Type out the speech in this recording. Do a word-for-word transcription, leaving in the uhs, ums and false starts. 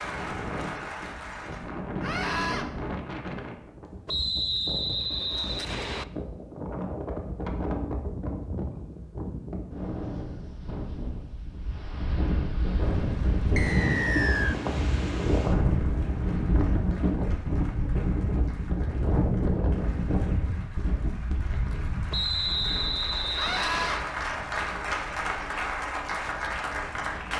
(no speech)